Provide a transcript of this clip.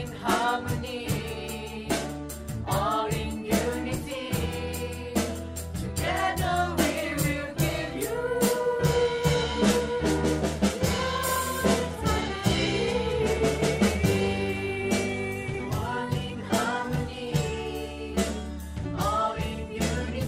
(no speech)